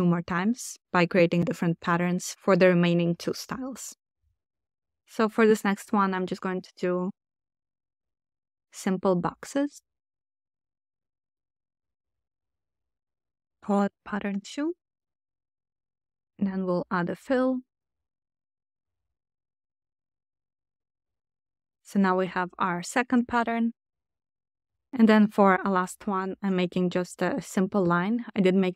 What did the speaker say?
2 more times by creating different patterns for the remaining 2 styles. So for this next one, I'm just going to do simple boxes. Call it pattern 2. Then we'll add a fill. So now we have our second pattern. And then for a last one, I'm making just a simple line. I did make